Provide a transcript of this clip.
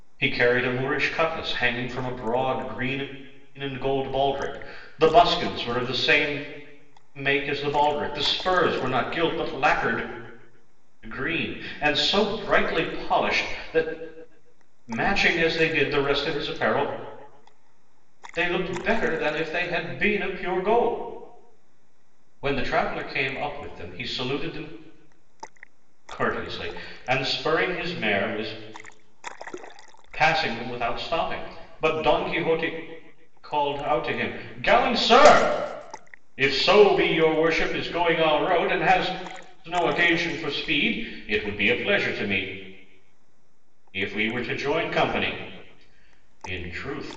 He carried a Moorish cutlass hanging from a broad green and gold baldric. The buskins were of the same make as the baldric. The spurs were not gilt, but lacquered green, and so brightly polished that, matching as they did the rest of his apparel, they looked better than if they had been of pure gold. When the traveler came up with them, he saluted them courteously, and spurring his mare was passing them without stopping. But Don Quixote called out to him, "Gallant sir, if so be your worship is going our road and has no occasion for speed, it would be a pleasure to me if we were to join company. In truth,